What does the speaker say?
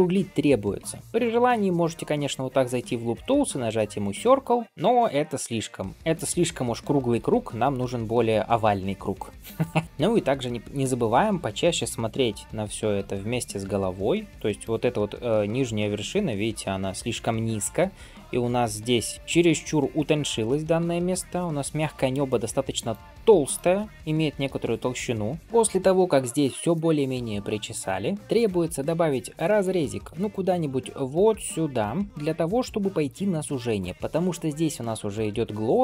угли требуется. При желании можете, конечно, вот так зайти в Loop Tools и нажать ему Circle, но это слишком. Это слишком уж круглый круг, нам нужен более овальный круг. Ну и также не забываем почаще смотреть на все это вместе с головой. То есть вот эта вот нижняя вершина, видите, она слишком низко. И у нас здесь чересчур утоншилось данное место. У нас мягкое небо достаточно толстое, имеет некоторую толщину. После того, как здесь все более-менее причесали, требуется добавить разрезик, ну куда-нибудь вот сюда, для того, чтобы пойти на сужение. Потому что здесь у нас уже идет гло.